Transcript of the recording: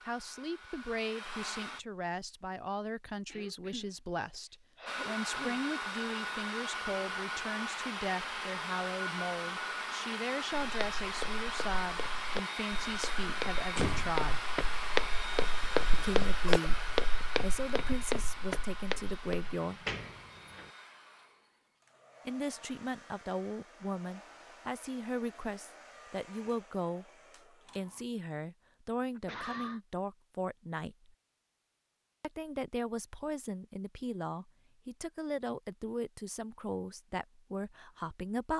How sleep the brave who sink to rest, by all their country's wishes blessed. When spring with dewy fingers cold returns to death their hallowed mold, she there shall dress a sweeter sod than fancy's feet have ever trod. The king agreed, and so the princess was taken to the graveyard. In this treatment of the old woman, I see her request that you will go and see her during the coming dark fortnight. Suspecting that there was poison in the pilaw, he took a little and threw it to some crows that were hopping about.